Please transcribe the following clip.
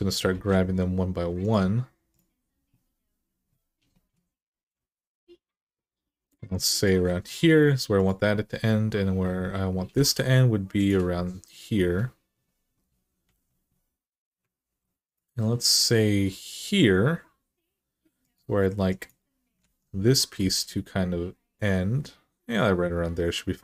gonna start grabbing them one by one. Let's say around here is where I want that at the end, and where I want this to end would be around here. And let's say here, where I'd like this piece to kind of end. Yeah, right around there should be fine.